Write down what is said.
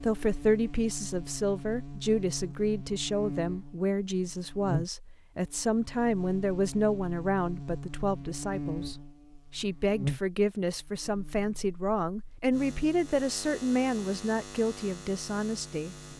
Though for 30 pieces of silver Judas agreed to show them where Jesus was, at some time when there was no one around but the 12 disciples. She begged forgiveness for some fancied wrong, and repeated that a certain man was not guilty of dishonesty,